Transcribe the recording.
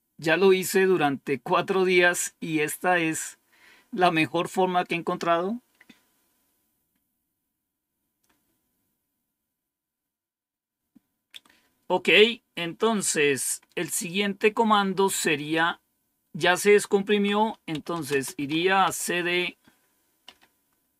Ya lo hice durante 4 días y esta es la mejor forma que he encontrado. Ok, entonces el siguiente comando sería, ya se descomprimió, entonces iría a cd